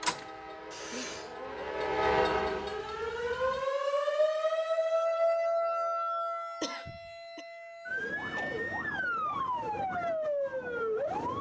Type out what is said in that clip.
(no speech)